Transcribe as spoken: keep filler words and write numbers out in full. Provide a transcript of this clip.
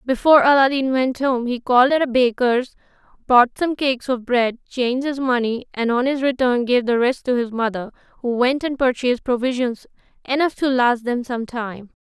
Before Aladdin went home, he called at a baker's, bought some cakes of bread, changed his money, and on his return gave the rest to his mother, who went and purchased provisions enough to last them some time.